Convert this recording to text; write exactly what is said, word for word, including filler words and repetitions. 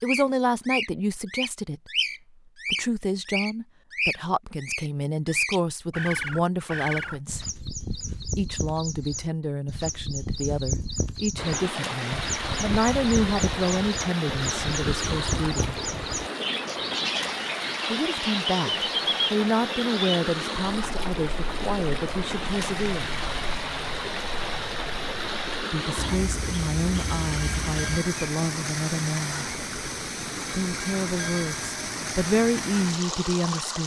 It was only last night that you suggested it. The truth is, John, that Hopkins came in and discoursed with the most wonderful eloquence. Each longed to be tender and affectionate to the other, each in a different way, but neither knew how to throw any tenderness into this first greeting. He would have turned back had he not been aware that his promise to others required that he should persevere. Be disgraced in my own eyes if I admitted the love of another man. They were terrible words, but very easy to be understood.